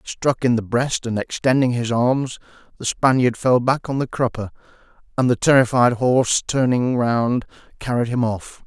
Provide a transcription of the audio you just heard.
Struck in the breast and extending his arms, the Spaniard fell back on the crupper, and the terrified horse, turning round, carried him off.